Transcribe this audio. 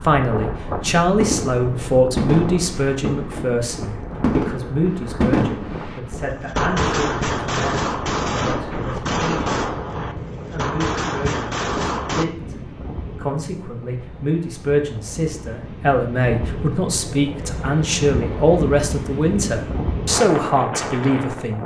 Finally, Charlie Sloane fought Moody Spurgeon McPherson because Moody Spurgeon had said that Andrew was and Moody Spurgeon didn't. Consequently, Moody Spurgeon's sister, Ella May, would not speak to Anne Shirley all the rest of the winter. So hard to believe a thing